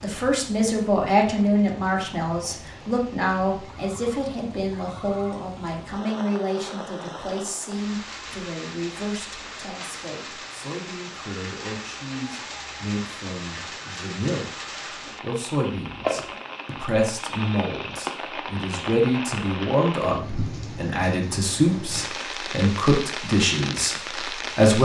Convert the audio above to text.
The first miserable afternoon at Marshmallows looked now as if it had been the whole of my coming relation to the place seen through a reversed telescope. Soybean curd or cheese made from vanilla or soybeans, pressed in molds. It is ready to be warmed up and added to soups and cooked dishes, as well